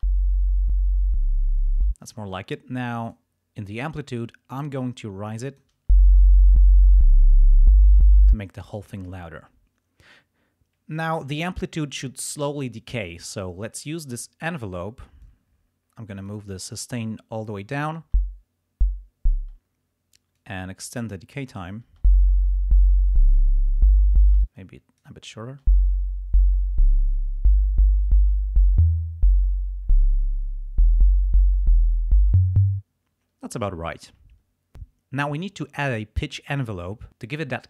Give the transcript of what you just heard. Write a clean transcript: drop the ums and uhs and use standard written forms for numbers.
That's more like it. Now, in the amplitude, I'm going to rise it to make the whole thing louder. Now, the amplitude should slowly decay, so let's use this envelope. I'm going to move the sustain all the way down and extend the decay time. Maybe a bit shorter. That's about right. Now we need to add a pitch envelope to give it that